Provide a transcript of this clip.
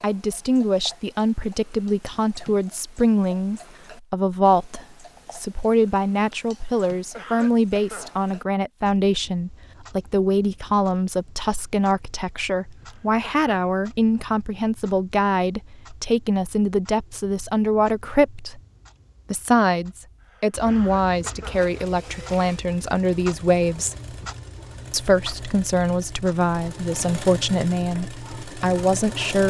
I distinguished the unpredictably contoured springlings of a vault, supported by natural pillars firmly based on a granite foundation, like the weighty columns of Tuscan architecture. Why had our incomprehensible guide taken us into the depths of this underwater crypt? Besides, it's unwise to carry electric lanterns under these waves. Its first concern was to revive this unfortunate man. I wasn't sure